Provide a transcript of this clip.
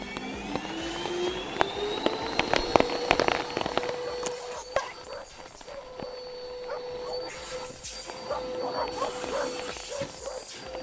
(no speech)